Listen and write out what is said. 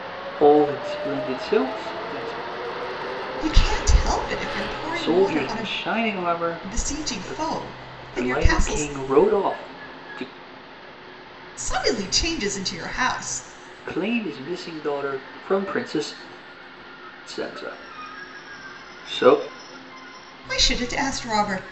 all its splendid silks. You can't help it if you're pouring soldiers in shining armor, besieging foe, and your castle king rode off to suddenly changes into your house. Claim his missing daughter from Princess Sansa. So, why should it ask Robert?